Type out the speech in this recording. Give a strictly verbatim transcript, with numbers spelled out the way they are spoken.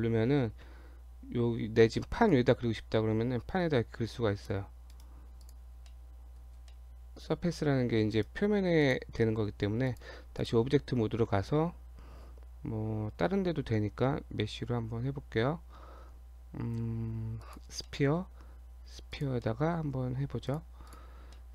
누르면은 여기 내 지금 판 위에다 그리고 싶다 그러면은 판에다 그릴 수가 있어요. 서페이스라는 게 이제 표면에 되는 거기 때문에 다시 오브젝트 모드로 가서 뭐 다른 데도 되니까 메쉬로 한번 해볼게요. 음, 스피어 스피어에다가 한번 해보죠.